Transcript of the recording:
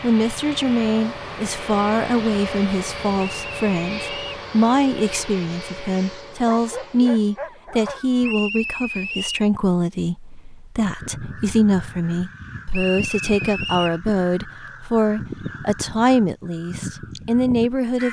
When Mr. Germain is far away from his false friends, my experience of him tells me that he will recover his tranquility. That is enough for me. Propose to take up our abode, for a time at least, in the neighborhood of